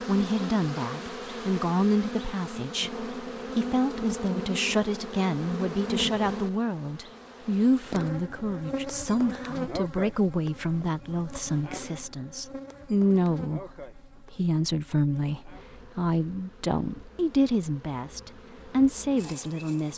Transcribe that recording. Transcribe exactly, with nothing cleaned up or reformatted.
When he had done that, and gone into the passage, he felt as though to shut it again would be to shut out the world. "You found the courage somehow to break away from that loathsome existence." "No," he answered firmly, "I don't." He did his best, and saved his little miss